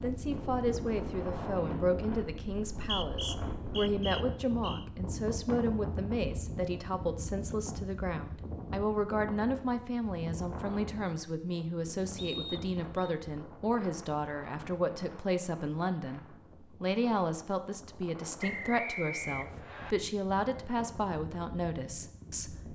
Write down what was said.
Then he fought his way through the foe and broke into the king's palace, where he met with Jamock, and so smote him with the mace that he toppled senseless to the ground. I will regard none of my family as on friendly terms with me who associate with the Dean of Brotherton or his daughter after what took place up in London." Lady Alice felt this to be a distinct threat to herself, but she allowed it to pass by without notice.